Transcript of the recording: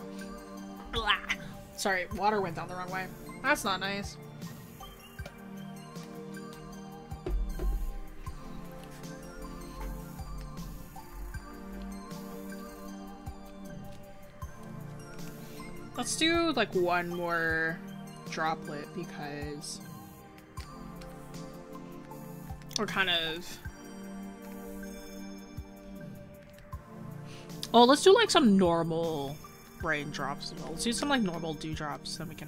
Sorry, water went down the wrong way. That's not nice. Let's do like one more droplet because we're kind of... Oh, let's do like some normal raindrops as well. Let's do some like normal dewdrops, then we can